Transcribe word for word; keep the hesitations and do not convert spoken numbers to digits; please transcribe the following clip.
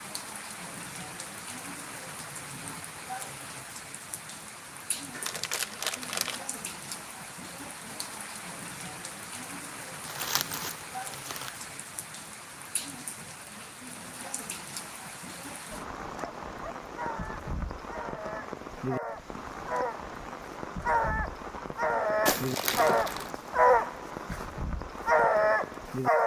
This